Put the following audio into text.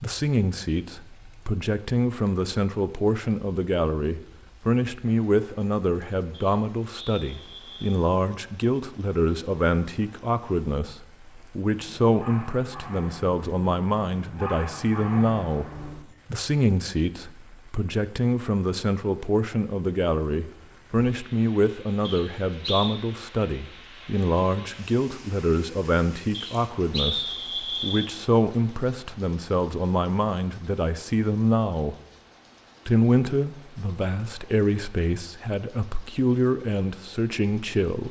The singing seats, projecting from the central portion of the gallery, furnished me with another hebdomadal study, in large gilt letters of antique awkwardness, which so impressed themselves on my mind that I see them now. The singing seats, projecting from the central portion of the gallery, furnished me with another hebdomadal study, in large gilt letters of antique awkwardness, which so impressed themselves on my mind that I see them now. In winter, the vast airy space had a peculiar and searching chill.